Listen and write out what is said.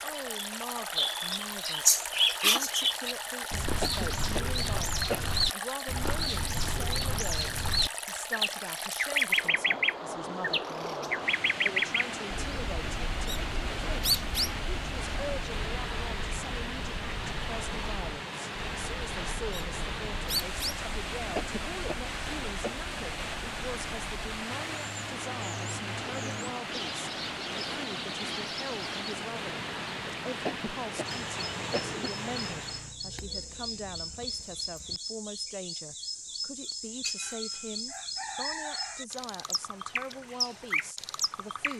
Oh, Margaret. Inarticulately spoke nearby, and rather moaning to say the words, he started out ashamed of himself as his mother came in. They were trying to intimidate him to enter the village, which was urging the other on to some immediate act of personal violence. As soon as they saw Mr. Horton, they set up a yell to call it not humans nothing. It was as the demoniac desire of some terrible wild beast, the food that is withheld from his loving. Every pulse beating as he remembered how she had come down and placed herself in foremost danger. Could it be to save him? Demoniac desire of some terrible wild beast for the food